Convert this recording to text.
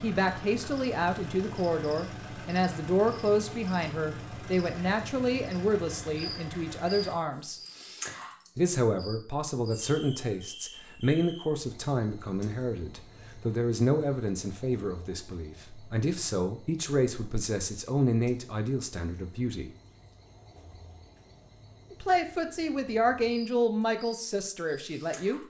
He backed hastily out into the corridor, and as the door closed behind her, they went naturally and wordlessly into each other's arms. It is, however, possible that certain tastes may in the course of time become inherited, though there is no evidence in favor of this belief, and if so, each race would possess its own innate ideal standard of beauty. Play footsie with the Archangel Michael's sister if she'd let you.